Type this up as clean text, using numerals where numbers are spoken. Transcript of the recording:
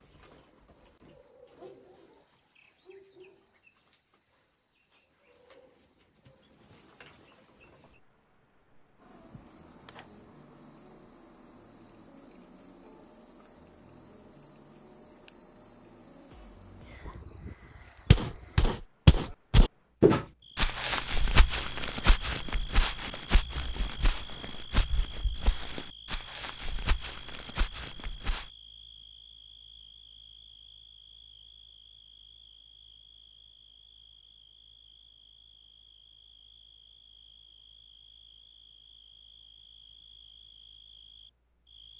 (no speech)